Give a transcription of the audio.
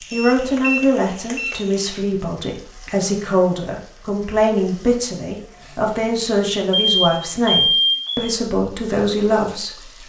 He wrote an angry letter to Miss Fleabody, as he called her, complaining bitterly of the insertion of his wife's name, visible to those he loves,